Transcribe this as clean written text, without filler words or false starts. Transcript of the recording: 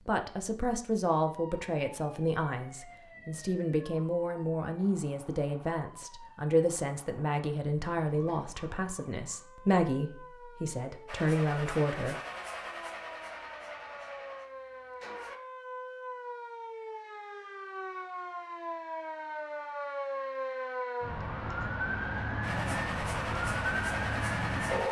But a suppressed resolve will betray itself in the eyes, and Stephen became more and more uneasy as the day advanced, under the sense that Maggie had entirely lost her passiveness. "Maggie," he said, turning round toward her.